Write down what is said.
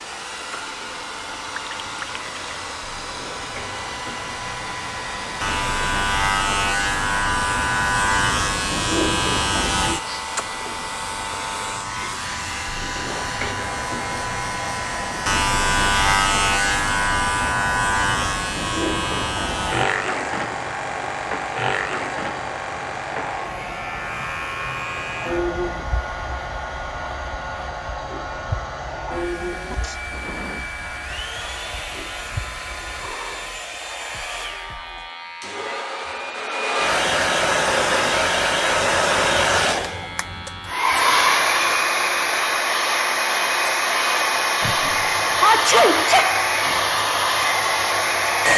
(no speech)